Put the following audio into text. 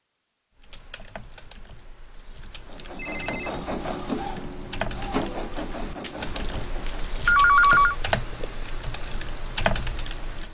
(no speech)